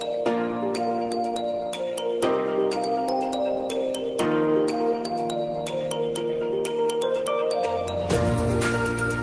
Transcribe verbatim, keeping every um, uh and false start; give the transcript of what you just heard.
(no speech)